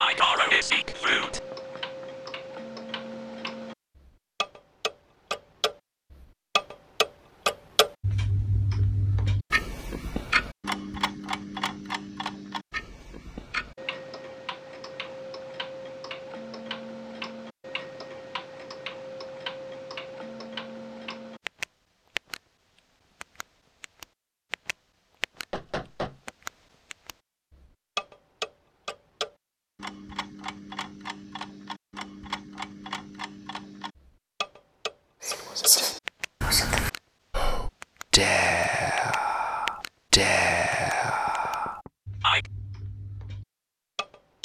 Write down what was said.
I borrow a sick fruit. Dare.